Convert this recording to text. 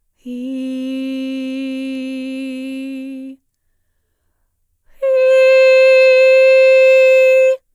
(no speech)